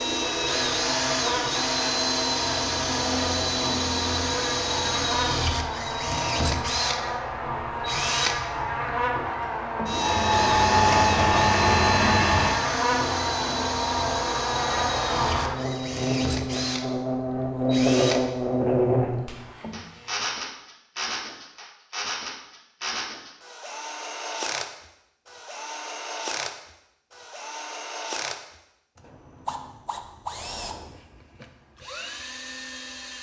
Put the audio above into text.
(no speech)